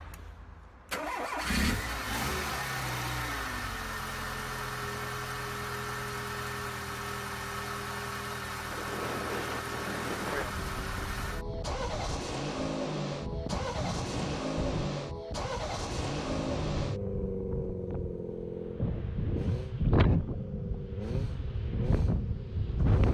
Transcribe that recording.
(no speech)